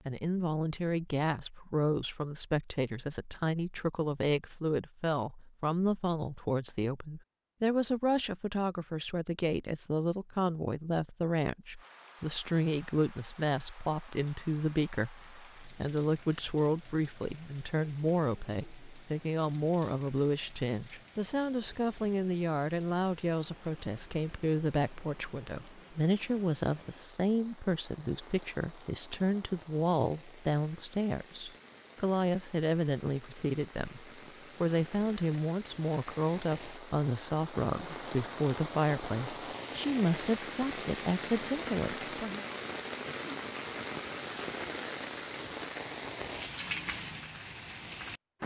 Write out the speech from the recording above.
An involuntary gasp rose from the spectators as a tiny trickle of egg fluid fell from the funnel towards the open. There was a rush of photographers toward the gate as the little convoy left the ranch. The stringy, glutinous mass plopped into the beaker, and the liquid swirled briefly and turned more opaque, taking on more of a bluish tinge. The sound of scuffling in the yard and loud yells of protest came through the back porch window. The miniature was of the same person whose picture is turned to the wall downstairs. Goliath had evidently preceded them, for they found him once more curled up on the soft rug before the fireplace. She must have dropped it accidentally.